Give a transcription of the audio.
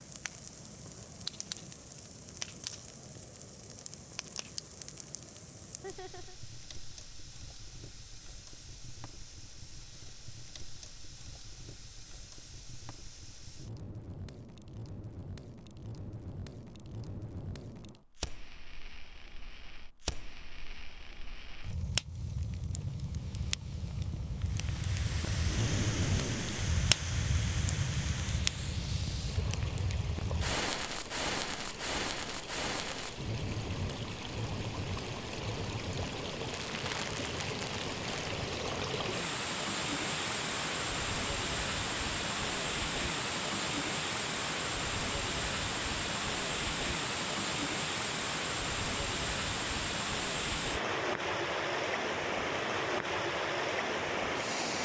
(no speech)